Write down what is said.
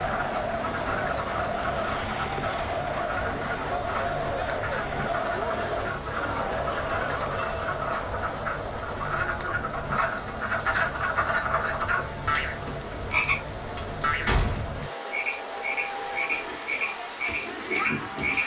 (no speech)